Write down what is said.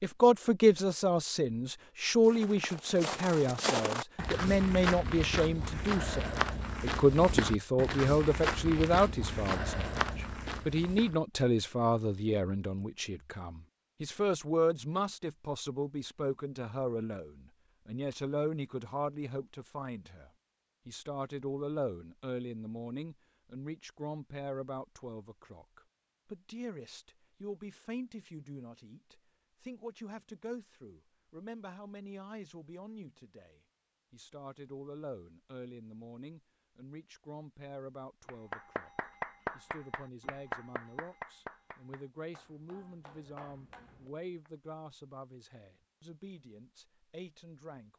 If God forgives us our sins, surely we should so carry ourselves that men may not be ashamed to do so. It could not, as he thought, be held effectually without his father's knowledge. But he need not tell his father the errand on which he had come. His first words must, if possible, be spoken to her alone, and yet alone he could hardly hope to find her. He started all alone early in the morning, and reached Granpere about 12 o'clock. "But, dearest, you will be faint if you do not eat. Think what you have to go through. Remember how many eyes will be on you today." He started all alone early in the morning, and reached Granpere about 12 o'clock. He stood upon his legs among the rocks, and with a graceful movement of his arm waved the glass above his head. He was obedient, ate and drank